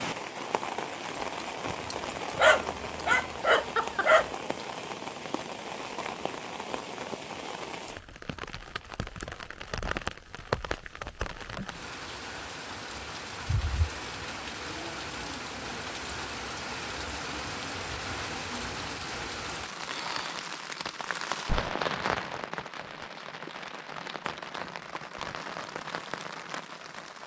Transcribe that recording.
(no speech)